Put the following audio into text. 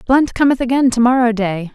Blunt cometh again tomorrow day.